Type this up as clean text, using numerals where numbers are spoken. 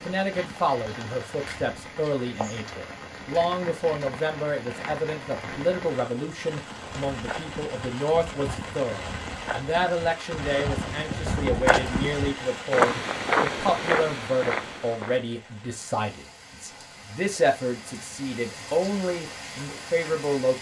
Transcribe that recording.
Connecticut followed in her footsteps early in April. Long before November, it was evident that the political revolution among the people of the North was thorough, and that election day was anxiously awaited nearly to the point of the popular verdict already decided. This effort succeeded only in the favorable local